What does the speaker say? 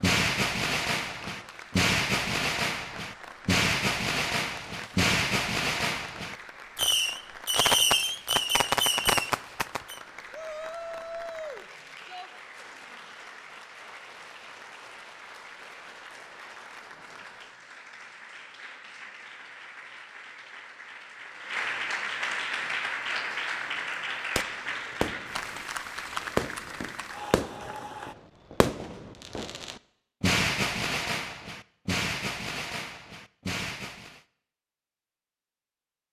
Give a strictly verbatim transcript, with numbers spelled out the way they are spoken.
(no speech)